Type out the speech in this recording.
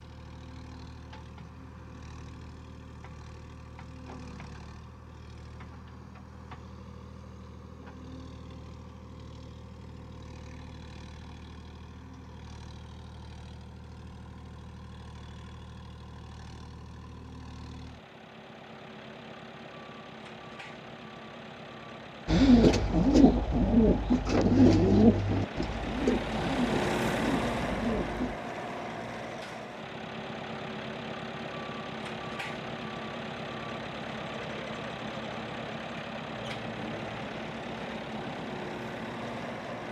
(no speech)